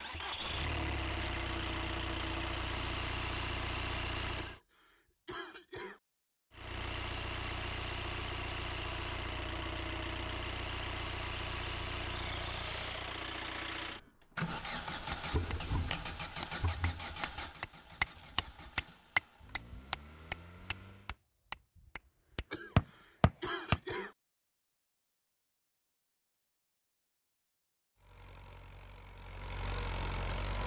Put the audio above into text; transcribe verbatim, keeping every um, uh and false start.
(no speech)